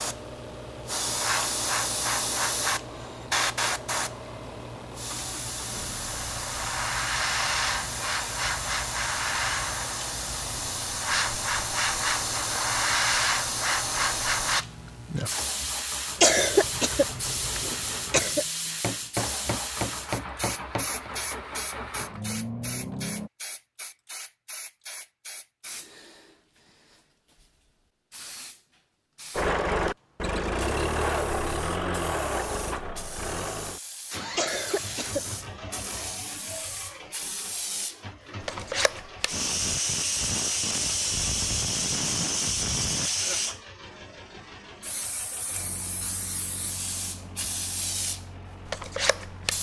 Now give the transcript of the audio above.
(no speech)